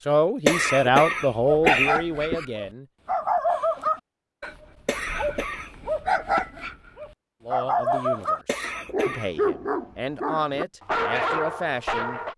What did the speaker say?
So he set out the whole weary way again. Law of the universe to pay him, and on it, after a fashion,